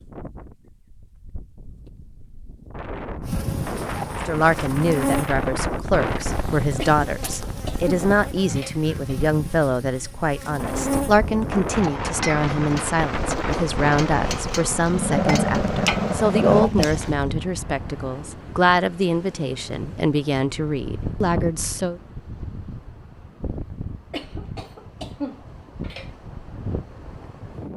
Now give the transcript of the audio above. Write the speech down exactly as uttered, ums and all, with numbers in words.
Mister Larkin knew that Drebber's clerks were his daughters. It is not easy to meet with a young fellow that is quite honest. Larkin continued to stare on him in silence with his round eyes for some seconds after. So the old nurse mounted her spectacles, glad of the invitation, and began to read. Laggards so...